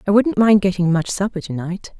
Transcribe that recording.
I wouldn't mind getting much supper tonight.